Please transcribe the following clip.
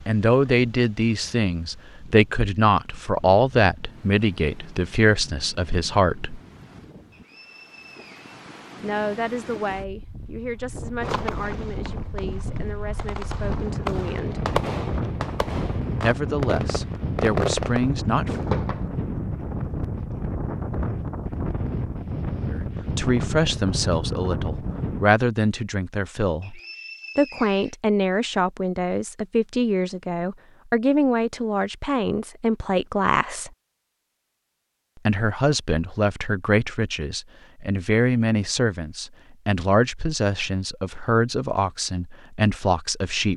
And though they did these things, they could not, for all that, mitigate the fierceness of his heart. No, that is the way. You hear just as much of an argument as you please, and the rest may be spoken to the wind. Nevertheless, there were springs not to refresh themselves a little, rather than to drink their fill. The quaint and narrow shop windows of 50 years ago are giving way to large panes and plate glass. And her husband left her great riches, and very many servants, and large possessions of herds of oxen and flocks of sheep.